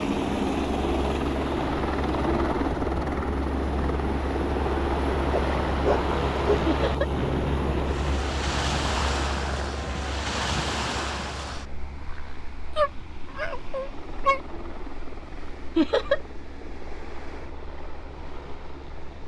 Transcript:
(no speech)